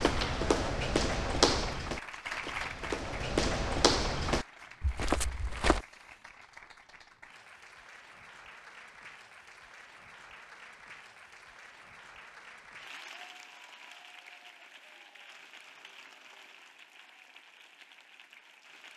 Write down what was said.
(no speech)